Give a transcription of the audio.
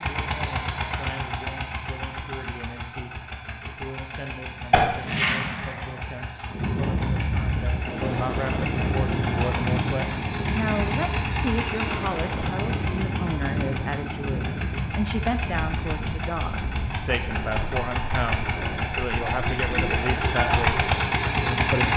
trying going through it again and see if you want to send me comments and give me a couple attempts. But although not rapidly working towards Northwest. Now let me see if your collar tells who your owner is, added Julia, and she bent down towards the dog. It's taking about 400 pounds. I feel that you'll have to get rid of at least that weight. But